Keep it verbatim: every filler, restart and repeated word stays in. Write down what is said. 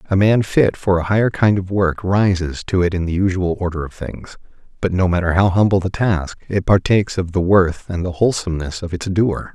A man fit for a higher kind of work rises to it in the usual order of things, but no matter how humble the task, it partakes of the worth and the wholesomeness of its doer.